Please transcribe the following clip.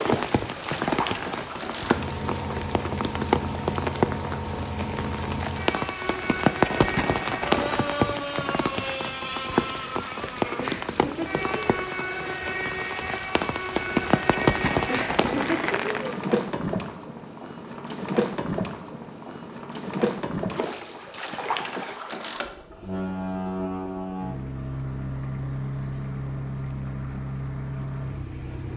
(no speech)